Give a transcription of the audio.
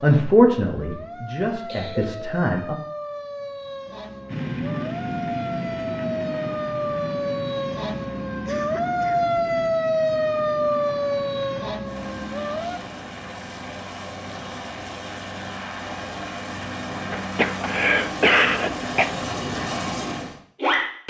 Unfortunately, just at this time,